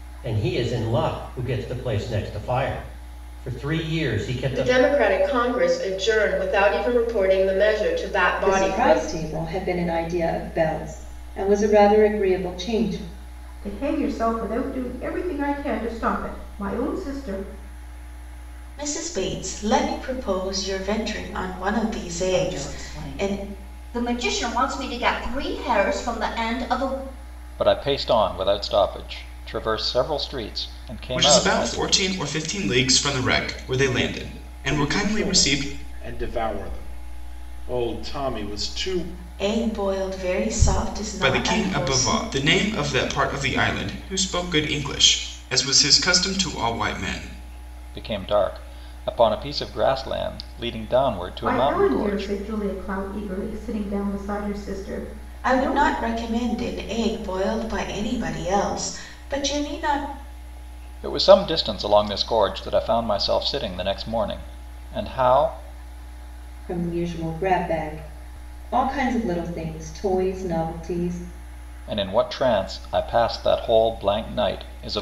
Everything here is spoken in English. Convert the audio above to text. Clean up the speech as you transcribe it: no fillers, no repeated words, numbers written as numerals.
And he is in luck who gets the place next to fire. For 3 years, he kept the Democratic Congress adjourned without even reporting the measure to that body. The surprise table had been an idea of Bell's, and was a rather agreeable change. To hang yourself without doing everything I can to stop it. My own sister. Mrs. Bates, let me propose you're venturing on one of these eggs. And the magician wants me to get 3 hairs from the end of a... But I paced on without stoppage, traversed several streets, and came out... Which is about 14 or 15 leagues from the wreck where they landed, and were kindly received... and devour them. Old Tommy was too... Egg boiled very soft is not... By the king of Bava, the name of that part of the island, who spoke good English, as was his custom to all white men. Became dark, upon a piece of grassland leading downward to a mountain gorge. Said Julia Cloud eagerly, sitting down beside her sister. I would not recommend an egg boiled by anybody else, but you need not... It was some distance along this gorge that I found myself sitting the next morning. And how? From the usual grab bag. All kinds of little things, toys, novelties. And in what trance I passed that whole blank night is a